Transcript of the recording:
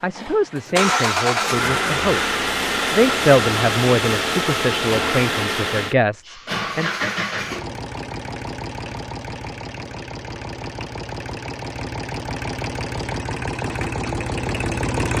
I suppose the same thing holds good with the host. They seldom have more than a superficial acquaintance with their guests, and